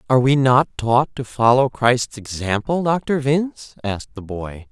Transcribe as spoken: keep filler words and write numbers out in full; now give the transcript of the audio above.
Are we not taught to follow Christ's example, Doctor Vince? Asked the boy.